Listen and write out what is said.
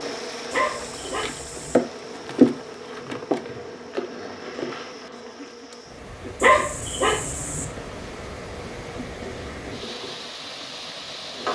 (no speech)